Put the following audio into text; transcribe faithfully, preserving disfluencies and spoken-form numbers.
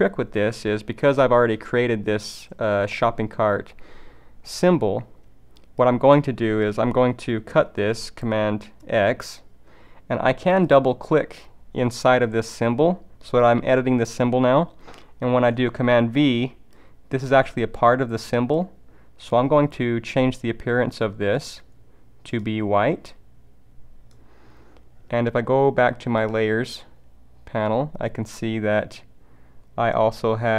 trick with this is because I've already created this uh, shopping cart symbol, what I'm going to do is I'm going to cut this, Command X, and I can double click inside of this symbol so that I'm editing the symbol now. And when I do Command V, this is actually a part of the symbol. So I'm going to change the appearance of this to be white. And if I go back to my layers panel, I can see that I also have